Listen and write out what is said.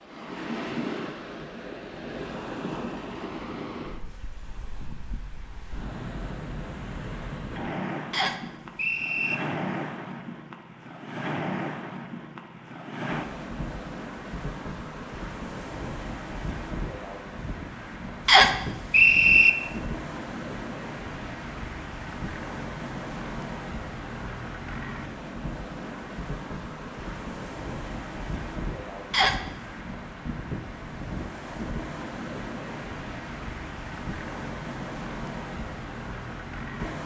(no speech)